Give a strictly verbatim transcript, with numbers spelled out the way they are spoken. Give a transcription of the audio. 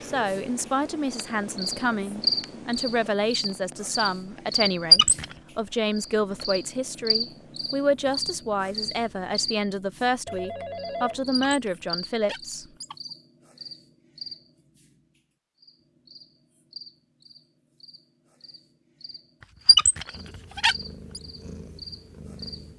So, in spite of Missus Hanson's coming, and to revelations as to some, at any rate, of James Gilverthwaite's history, we were just as wise as ever at the end of the first week after the murder of John Phillips.